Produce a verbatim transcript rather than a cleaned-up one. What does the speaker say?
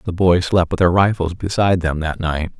The boys slept with their rifles beside them that night.